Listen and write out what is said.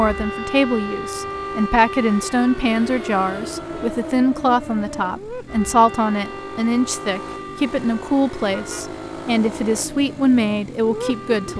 more than for table use, and pack it in stone pans or jars, with a thin cloth on the top, and salt on it, an inch thick. Keep it in a cool place, and if it is sweet when made, it will keep good till